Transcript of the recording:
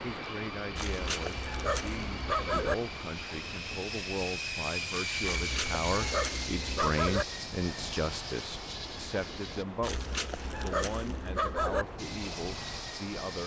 His great idea was to see the old country control the world by virtue of its power, its brains, and its justice. Accepted them both, the one as a powerful evil, the other